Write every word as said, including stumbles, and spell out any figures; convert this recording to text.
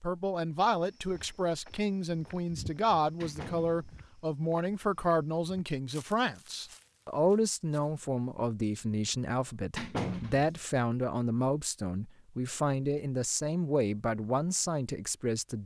Purple and violet, to express kings and queens to God, was the color of mourning for cardinals and kings of France. The oldest known form of the Phoenician alphabet, that found on the Mopestone, we find it in the same way, but one sign to express the